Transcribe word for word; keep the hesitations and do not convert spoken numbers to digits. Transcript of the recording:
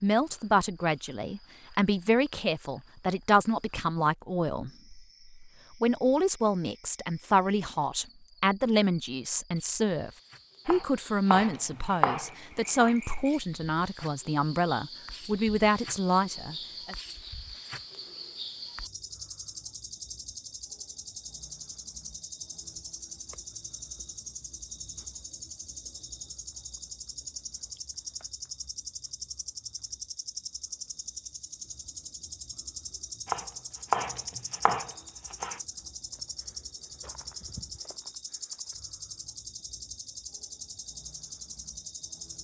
Melt the butter gradually and be very careful that it does not become like oil. When all is well mixed and thoroughly hot, add the lemon juice and serve. Who could for a moment suppose that so important an article as the umbrella would be without its lighter?